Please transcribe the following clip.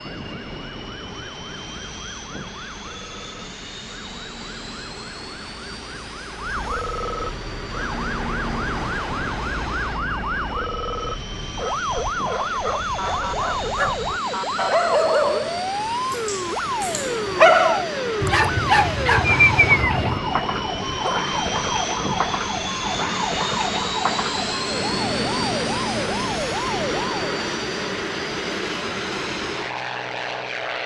(no speech)